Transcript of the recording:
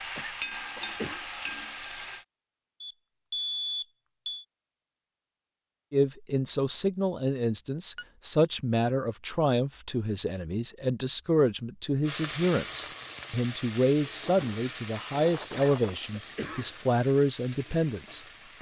Give in so signal an instance such matter of triumph to his enemies and discouragement to his adherents, him to raise suddenly to the highest elevation his flatterers and dependents.